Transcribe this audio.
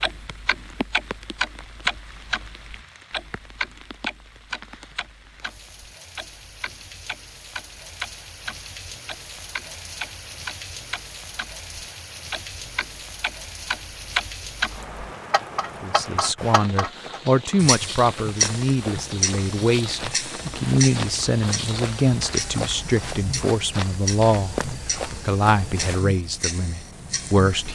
Squander, or too much property needlessly laid waste. The community's sentiment was against a too strict enforcement of the law. Calliope had raised the limit. Worst,